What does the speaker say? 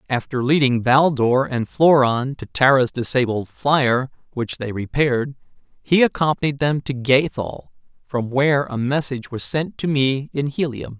After leading Valdor and Floron to Tara's disabled flyer, which they repaired, he accompanied them to Gaethal, from where a message was sent to me in Helium.